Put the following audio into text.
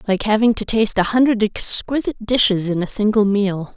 like having to taste 100 exquisite dishes in a single meal.